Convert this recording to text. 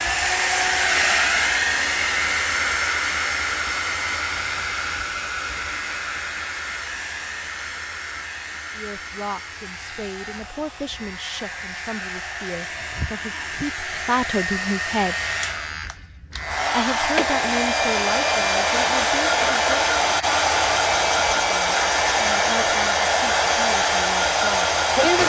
The earth rocked and swayed, and the poor fisherman shook and trembled with fear, till his teeth clattered in his head. "I have heard that men say likewise that it will be for the good of us," he said, and my heart began to beat with a loud throb.